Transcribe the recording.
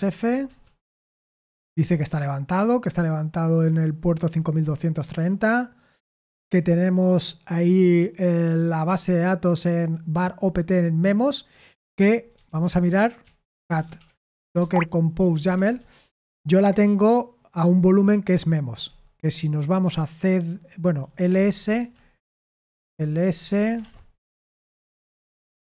F. Dice que está levantado en el puerto 5230, que tenemos ahí la base de datos en var opt en memos, que vamos a mirar, cat docker compose YAML, yo la tengo a un volumen que es memos, que si nos vamos a hacer, bueno, ls